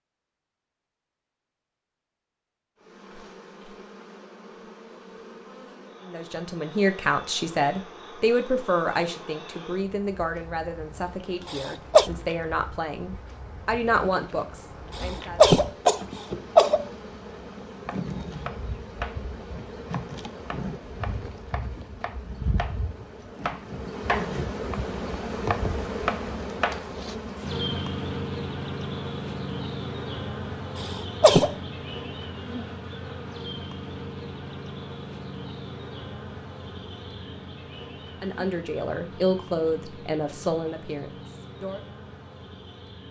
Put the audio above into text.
"Those gentlemen here, Count," she said. "They would prefer, I should think, to breathe in the garden rather than suffocate here, since they are not playing. I do not want books. I am satisfied." An under-jailer, ill-clothed and of sullen appearance.